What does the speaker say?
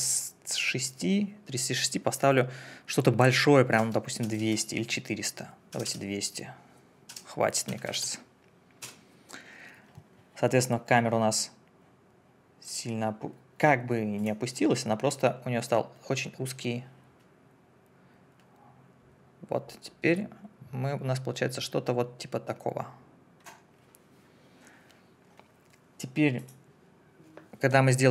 36 поставлю что-то большое, прям, допустим, 200 или 400. Давайте 200. Хватит, мне кажется. Соответственно, камера у нас сильно как бы не опустилась, она просто у нее стал очень узкий. Вот теперь у нас получается что-то вот типа такого. Теперь, когда мы сделаем